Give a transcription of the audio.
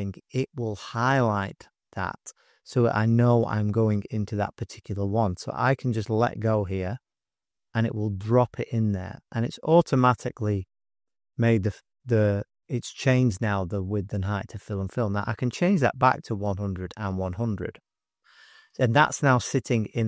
it will highlight that so I know I'm going into that particular one. So I can just let go here and it will drop it in there, and it's automatically made it's changed now the width and height to fill and fill. Now I can change that back to 100 and 100. And that's now sitting in